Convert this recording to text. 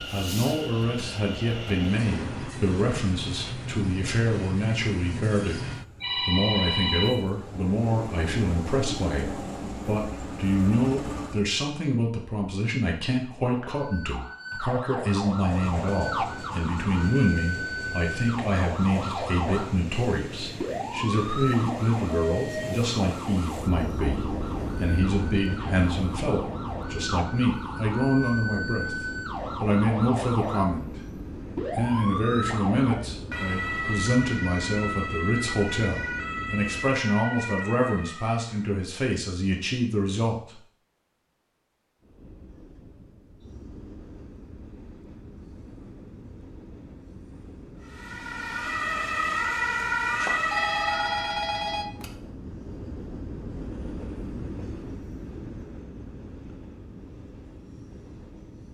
As no arrest had yet been made, the references to the affair were naturally guarded. The more I think it over, the more I feel impressed by it. But do you know, there's something about the proposition I can't quite cotton to. Parker isn't my name at all, and between you and me, I think I have made it a bit notorious. She's a pretty little girl, just like Eve might be, and he's a big, handsome fellow, just like me. I groaned under my breath, but I made no further comment. And in a very few minutes, I presented myself at the Ritz Hotel. An expression almost of reverence passed into his face as he achieved the result.